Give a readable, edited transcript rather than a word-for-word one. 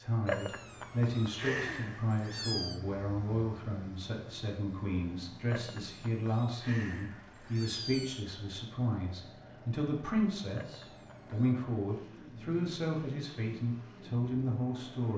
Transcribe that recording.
Tide, led him straight to the private hall, where on royal thrones sat the 7 queens, dressed as he had last seen them. He was speechless with surprise, until the princess, coming forward, threw herself at his feet and told him the whole story.